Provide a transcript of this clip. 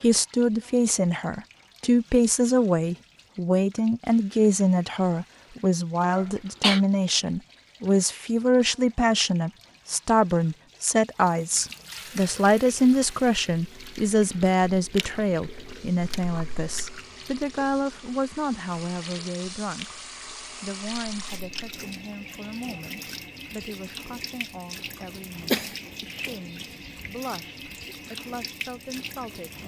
He stood facing her, 2 paces away, waiting and gazing at her with wild determination, with feverishly passionate, stubborn, set eyes. The slightest indiscretion is as bad as betrayal in a thing like this. Svidrigailov was not, however, very drunk. The wine had affected him for a moment, but he was passing off every minute. He shamed, blushed, at last felt insulted